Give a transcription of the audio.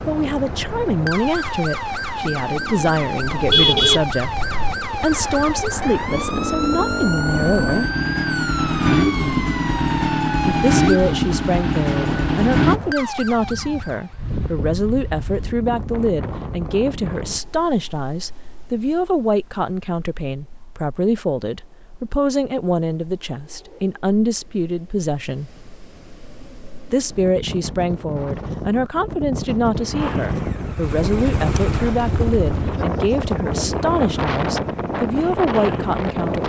but we have a charming morning after it," she added, desiring to get rid of the subject, "and storms and sleeplessness are nothing when they are over." With this spirit she sprang forward, and her confidence did not deceive her. Her resolute effort threw back the lid, and gave to her astonished eyes the view of a white cotton counterpane, properly folded, reposing at one end of the chest, in undisputed possession. With this spirit she sprang forward, and her confidence did not deceive her. Her resolute effort threw back the lid, and gave to her astonished eyes the view of a white cotton counterpane,